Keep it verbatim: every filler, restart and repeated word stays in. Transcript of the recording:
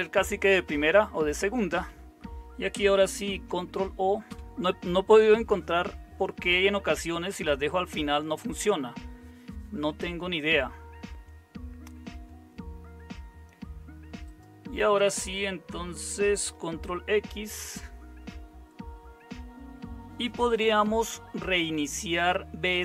casi que de primera o de segunda. Y aquí ahora sí, control O. No, no he podido encontrar por qué en ocasiones si las dejo al final no funciona. No tengo ni idea. Y ahora sí, entonces control X. Y podríamos reiniciar B